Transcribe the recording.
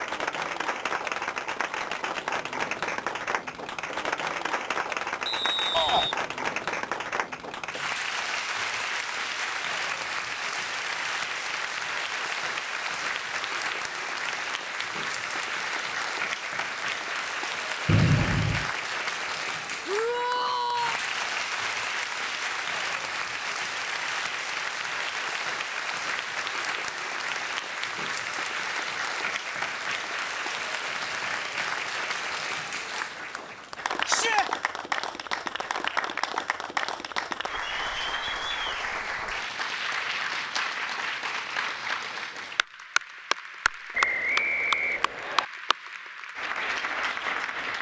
(no speech)